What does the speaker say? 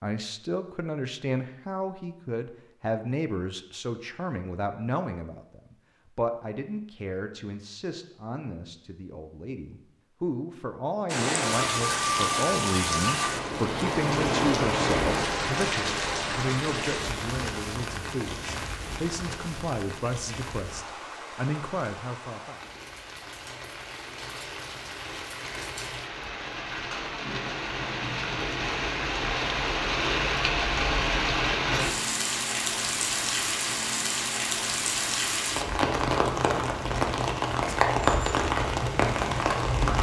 I still couldn't understand how he could have neighbors so charming without knowing about them, but I didn't care to insist on this to the old lady, who, for all I knew, might have her own reasons for keeping the two herself. Eventually, having no objection to any of the needs of food, hastened to comply with Bryce's request, and inquired how far back.